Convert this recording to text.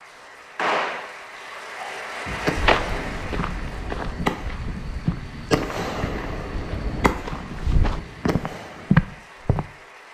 (no speech)